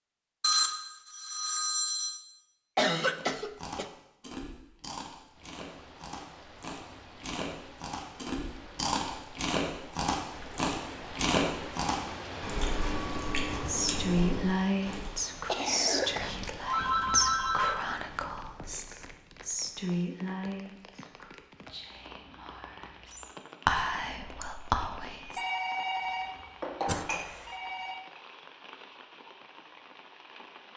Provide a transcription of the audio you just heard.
Streetlight Chronicles. Streetlight J. Mars. I will always.